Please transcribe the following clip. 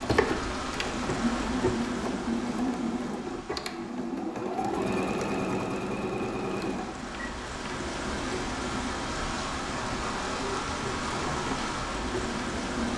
(no speech)